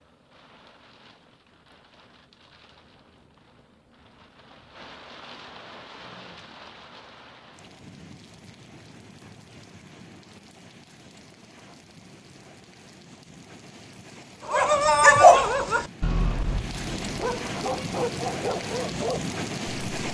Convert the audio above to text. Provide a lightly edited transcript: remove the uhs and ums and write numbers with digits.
(no speech)